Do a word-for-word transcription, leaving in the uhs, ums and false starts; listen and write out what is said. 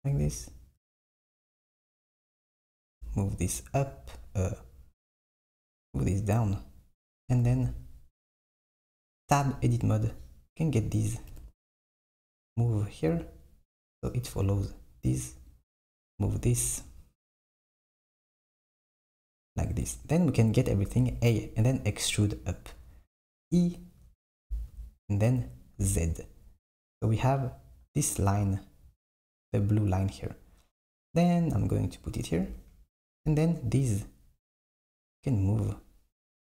like this. Move this up, uh, move this down, and then tab edit mode. You can get these. Move here, so it follows this. Move this like this. Then we can get everything A, and then extrude up, E, and then Z. So we have this line, the blue line here. Then I'm going to put it here. And then these can move